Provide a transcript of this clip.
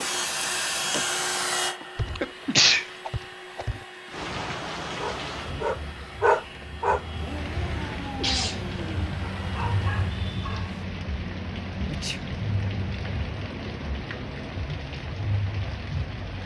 (no speech)